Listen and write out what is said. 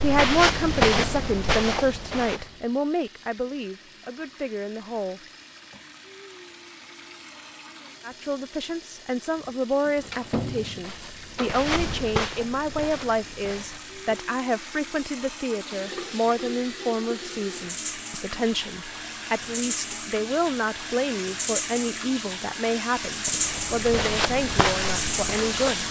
He had more company the second than the first night, and will make, I believe, a good figure in the whole. Natural deficience and some of laborious affectation. The only change in my way of life is, that I have frequented the theatre more than in former seasons, with attention. At least they will not blame you for any evil that may happen, whether they thank you or not for any good.